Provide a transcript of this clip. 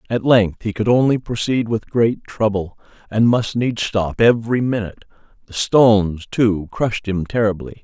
At length he could only proceed with great trouble, and must needs stop every minute. The stones, too, crushed him terribly.